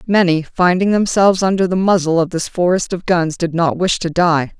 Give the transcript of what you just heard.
Many, finding themselves under the muzzle of this forest of guns, did not wish to die.